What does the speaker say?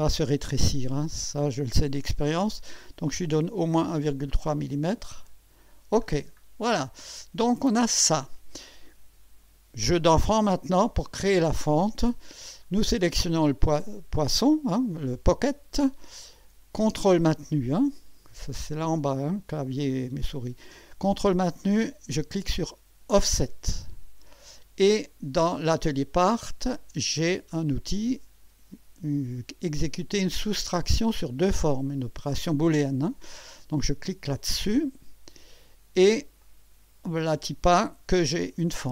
va se rétrécir, hein. Ça je le sais d'expérience, donc je lui donne au moins 1,3 mm. Ok, voilà, donc on a ça. Jeu d'enfant maintenant, pour créer la fente, nous sélectionnons le poisson, hein, le pocket, contrôle maintenu, hein. C'est là en bas, hein, clavier et mes souris. Contrôle maintenu, je clique sur Offset. Et dans l'atelier Part, j'ai un outil, exécuter une soustraction sur deux formes, une opération booléenne. Hein. Donc je clique là-dessus et voilà, type A que j'ai une fente.